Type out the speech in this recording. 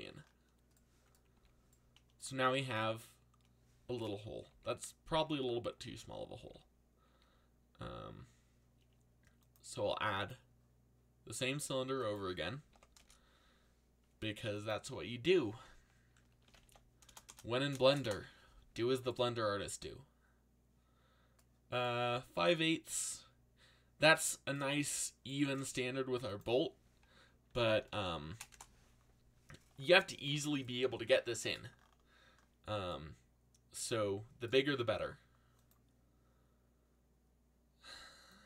So now we have a little hole. That's probably a little bit too small of a hole. So I'll add the same cylinder over again, because that's what you do. When in Blender, do as the Blender artists do. 5/8. That's a nice even standard with our bolt, but you have to easily be able to get this in. So the bigger the better.